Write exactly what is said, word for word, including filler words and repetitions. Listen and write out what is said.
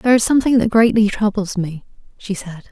"There is something that greatly troubles me," she said.